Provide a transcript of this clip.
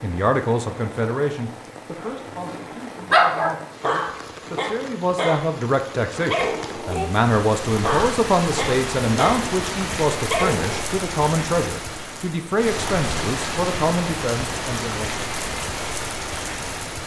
In the Articles of Confederation, the first the theory was that of direct taxation, and the manner was to impose upon the states an amount which each was to furnish to the common treasury, to defray expenses for the common defense and general.